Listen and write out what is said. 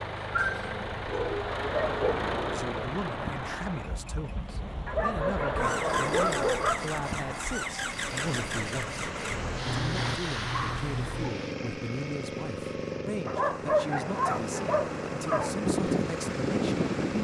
She was a woman in tremulous tones. Then another came, glad had 6, and one of 3 white. Not doing appeared a fool with Benilia's wife, begged that she was not to be seen until some sort of explanation